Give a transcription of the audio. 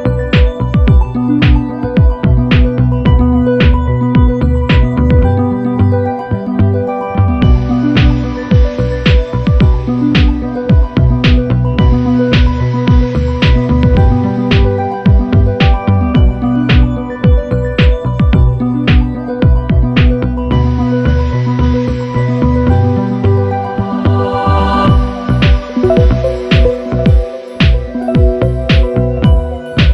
(no speech)